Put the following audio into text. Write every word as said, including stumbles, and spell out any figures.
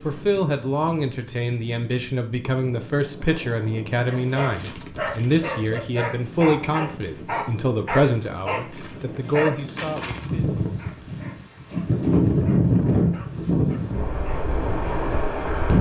Phil had long entertained the ambition of becoming the first pitcher on the Academy Nine, and this year he had been fully confident, until the present hour, that the goal he sought was fit.